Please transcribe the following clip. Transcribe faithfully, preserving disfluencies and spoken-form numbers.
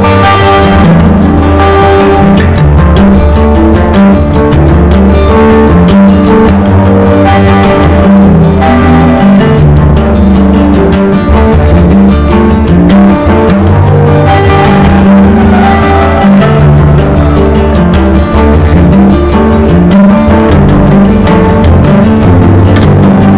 (no speech)